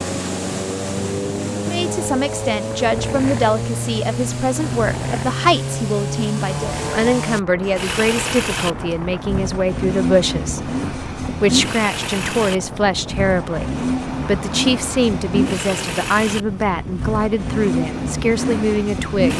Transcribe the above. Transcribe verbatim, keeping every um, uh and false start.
may to some extent judge from the delicacy of his present work of the heights he will attain by day. Unencumbered, he had the greatest difficulty in making his way through the bushes, which scratched and tore his flesh terribly. But the chief seemed to be possessed of the eyes of a bat and glided through them, scarcely moving a twig,